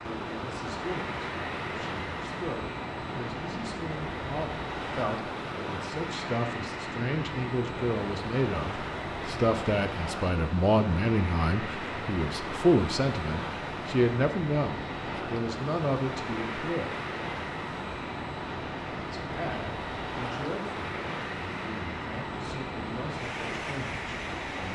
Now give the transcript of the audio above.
This is good. It's good. There's easy string all about such stuff as the strange English girl was made of. Stuff that, in spite of Maud Manningham, who was full of sentiment, she had never known. There was none of it to be good. It's bad. It's joyful.